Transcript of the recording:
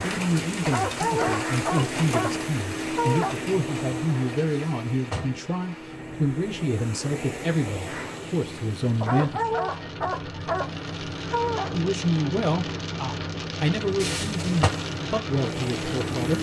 And yet before he had been here very long, he had been trying to ingratiate himself with everybody, of course, to his own advantage. Wishing you well, I never wrote anything but well to your poor father.